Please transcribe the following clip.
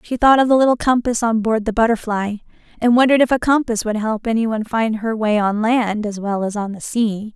She thought of the little compass on board the Butterfly, and wondered if a compass would help anyone find her way on land as well as on the sea.